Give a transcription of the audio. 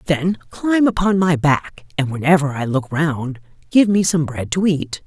Then climb upon my back, and whenever I look round, give me some bread to eat.